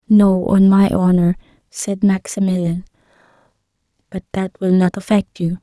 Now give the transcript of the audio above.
"No, on my honor," said Maximilian. "But that will not affect you.